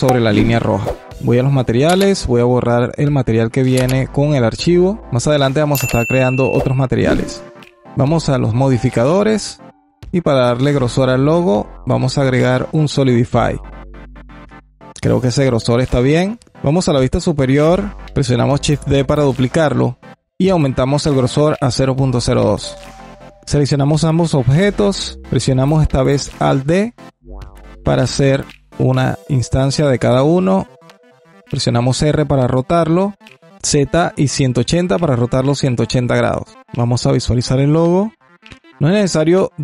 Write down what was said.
sobre la línea roja. Voy a los materiales, voy a borrar el material que viene con el archivo. Más adelante vamos a estar creando otros materiales. Vamos a los modificadores y para darle grosor al logo vamos a agregar un Solidify. Creo que ese grosor está bien. Vamos a la vista superior, presionamos Shift D para duplicarlo y aumentamos el grosor a 0.02. Seleccionamos ambos objetos, presionamos esta vez Alt D para hacer una instancia de cada uno. Presionamos R para rotarlo, Z y 180 para rotarlo 180 grados. Vamos a visualizar el logo. No es necesario